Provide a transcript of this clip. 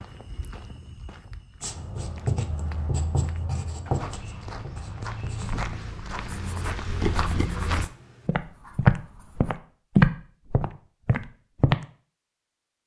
(no speech)